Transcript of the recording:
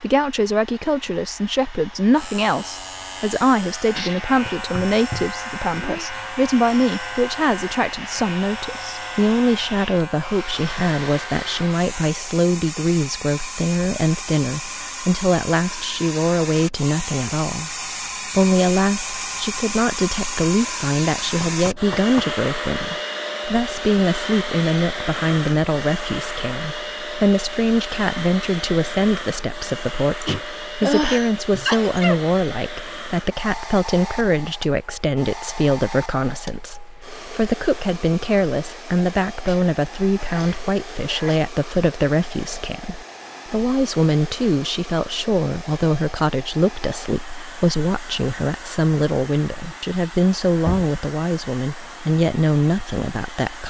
The gauchos are agriculturalists and shepherds and nothing else, as I have stated in a pamphlet on the natives of the Pampas, written by me, which has attracted some notice. The only shadow of a hope she had was that she might by slow degrees grow thinner and thinner, until at last she wore away to nothing at all. Only alas, she could not detect the least sign that she had yet begun to grow thinner, thus being asleep in a nook behind the metal refuse can. When the strange cat ventured to ascend the steps of the porch, his appearance was so unwarlike that the cat felt encouraged to extend its field of reconnaissance. For the cook had been careless, and the backbone of a 3-pound whitefish lay at the foot of the refuse can. The wise woman, too, she felt sure, although her cottage looked asleep, was watching her at some little window. Should have been so long with the wise woman, and yet know nothing about that